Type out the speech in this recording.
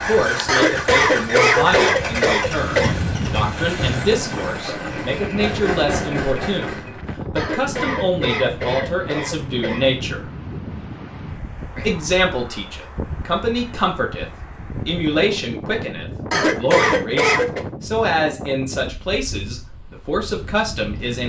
Courts look at both a more violent and middle term. Doctrine and discourse maketh nature less importune, but custom only doth alter and subdue nature. Example teacheth, company comforteth, emulation quickeneth, glory raiseth. So as in such places the force of custom is in